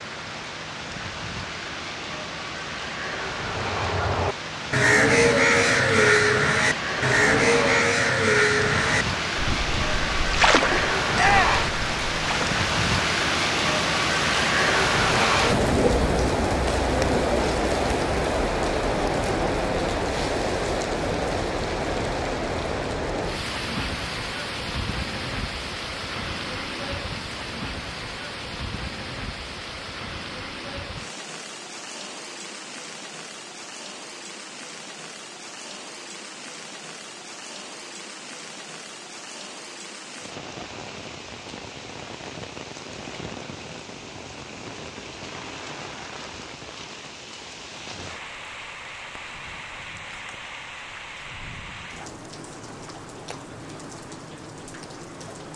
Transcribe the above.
(no speech)